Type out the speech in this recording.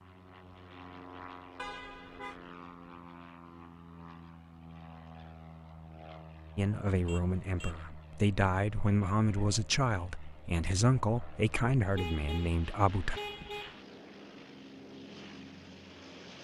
Of a Roman emperor. They died when Muhammad was a child, and his uncle, a kind-hearted man named Abu Talib,